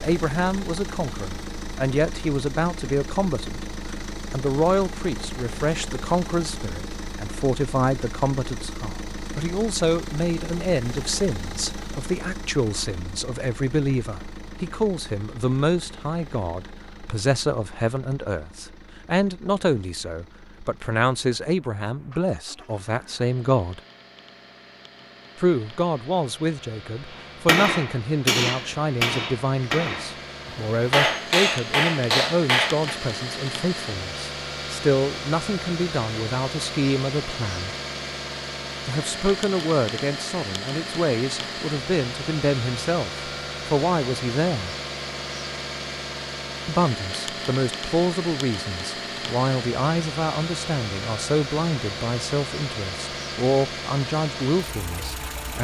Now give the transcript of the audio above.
Abraham was a conqueror, and yet he was about to be a combatant, and the royal priest refreshed the conqueror's spirit and fortified the combatant's heart. But he also made an end of sins, of the actual sins of every believer. He calls him the Most High God, possessor of heaven and earth, and not only so, but pronounces Abraham blessed of that same God. True, God was with Jacob, for nothing can hinder the outshinings of divine grace. Moreover, Jacob in a measure owns God's presence and faithfulness. Still, nothing can be done without a scheme and a plan. To have spoken a word against Sodom and its ways would have been to condemn himself, for why was he there? Abundance, the most plausible reasons, while the eyes of our understanding are so blinded by self-interest or unjudged willfulness